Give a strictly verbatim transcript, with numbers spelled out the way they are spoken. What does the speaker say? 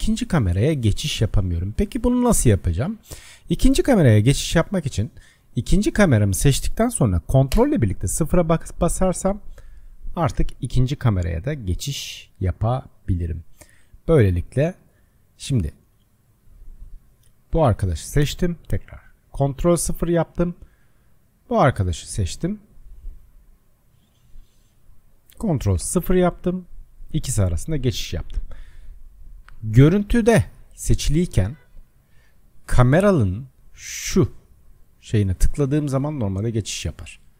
ikinci kameraya geçiş yapamıyorum. Peki bunu nasıl yapacağım? İkinci kameraya geçiş yapmak için ikinci kameramı seçtikten sonra kontrolle birlikte sıfıra basarsam artık ikinci kameraya da geçiş yapabilirim. Böylelikle şimdi bu arkadaşı seçtim. Tekrar kontrol sıfır yaptım. Bu arkadaşı seçtim. Kontrol sıfır yaptım. İkisi arasında geçiş yaptım. Görüntüde seçiliyken kameranın şu şeyine tıkladığım zaman normalde geçiş yapar.